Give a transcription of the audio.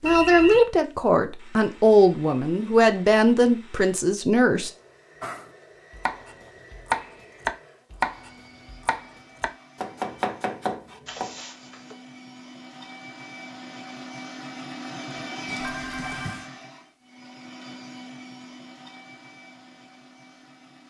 Now there lived at court an old woman who had been the prince's nurse.